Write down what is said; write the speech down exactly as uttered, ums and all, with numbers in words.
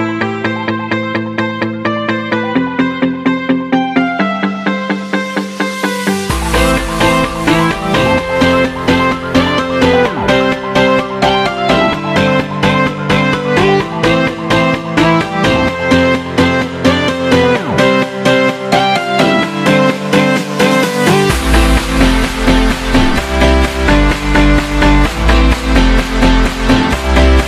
(no speech)